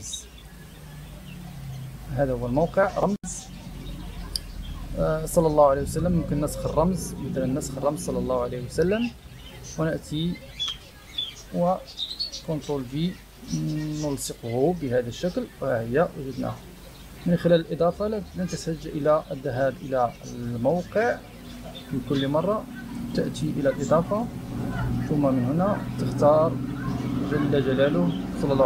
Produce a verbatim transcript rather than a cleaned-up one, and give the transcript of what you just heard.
هذا هو الموقع. رمز آه صلى الله عليه وسلم، ممكن نسخ الرمز، مثلا نسخ الرمز صلى الله عليه وسلم، ونأتي وكنترول في نلصقه بهذا الشكل، وهي وجدناه. من خلال الإضافة لن تحتاج إلى الذهاب إلى الموقع في كل مرة، تأتي إلى الإضافة ثم من هنا تختار جل جلاله صلى الله